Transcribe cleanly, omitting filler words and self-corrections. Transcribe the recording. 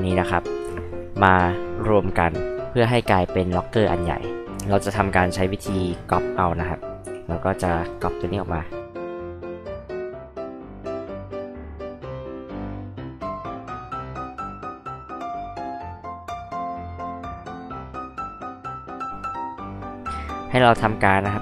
นี้นะครับมารวมกันเพื่อให้กลายเป็นล็อกเกอร์อันใหญ่เราจะทำการใช้วิธีก๊อปเอานะครับเราก็จะก๊อปตัวนี้ออกมาให้เราทำการนะครับ